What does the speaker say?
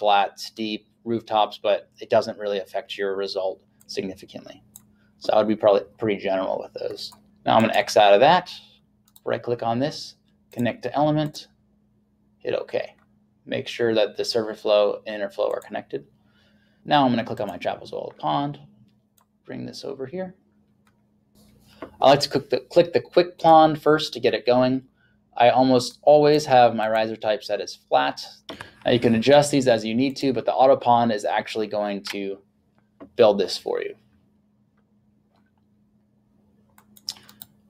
flat, steep rooftops, but it doesn't really affect your result significantly. So I would be probably pretty general with those. Now I'm going to X out of that, right click on this, connect to element, hit OK. Make sure that the server flow and inner flow are connected. Now I'm going to click on my trapezoidal pond, bring this over here. I like to click the quick pond first to get it going. I almost always have my riser type set as flat. Now you can adjust these as you need to, but the auto pond is actually going to build this for you.